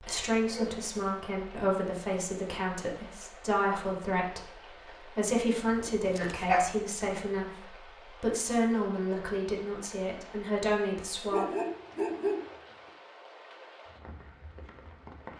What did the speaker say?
A strange sort of smile came over the face of the Count at this direful threat, as if he fancied in that case he was safe enough. But Sir Norman luckily did not see it, and heard only the swab.